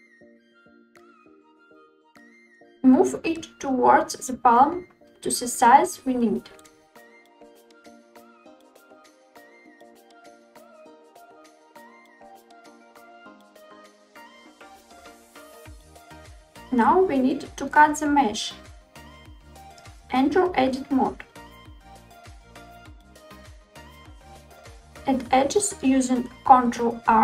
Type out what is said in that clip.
Move it towards the palm to the size we need. Now we need to cut the mesh. Enter Edit mode. Add edges using Ctrl+R.